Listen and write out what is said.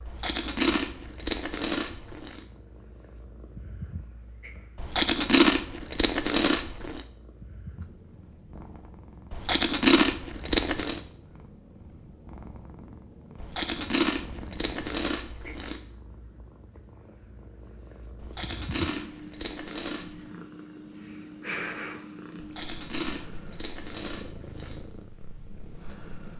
(no speech)